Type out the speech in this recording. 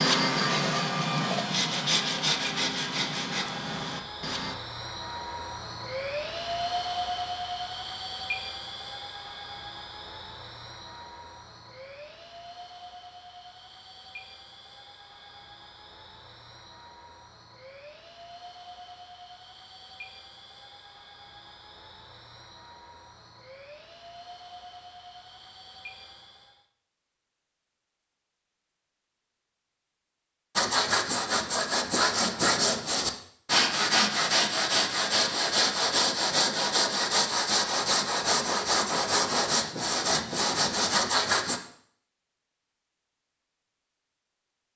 (no speech)